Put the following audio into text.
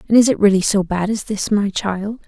And is it really so bad as this, my child?